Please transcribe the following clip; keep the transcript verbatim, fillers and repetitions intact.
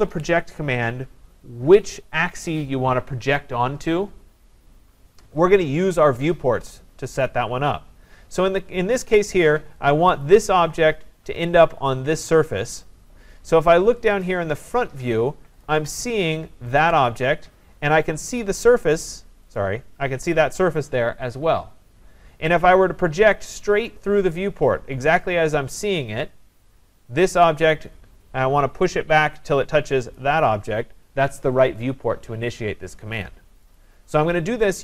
the project command which axis you want to project onto, we're going to use our viewports to set that one up. So in, the, in this case here, I want this object to end up on this surface. So if I look down here in the front view, I'm seeing that object, and I can see the surface, sorry, I can see that surface there as well. And if I were to project straight through the viewport, exactly as I'm seeing it, this object, I want to push it back till it touches that object, that's the right viewport to initiate this command. So I'm going to do this